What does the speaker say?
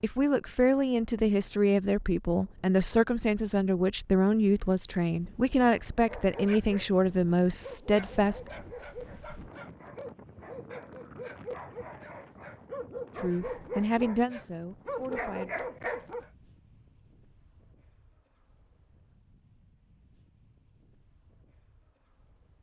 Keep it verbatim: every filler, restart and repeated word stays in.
If we look fairly into the history of their people, and the circumstances under which their own youth was trained, we cannot expect that anything short of the most steadfast truth, and having done so, fortified